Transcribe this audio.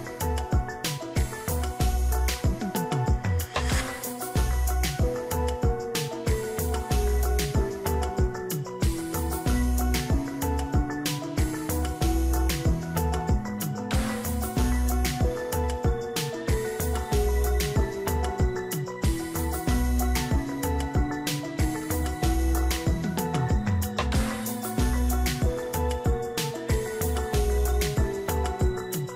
(no speech)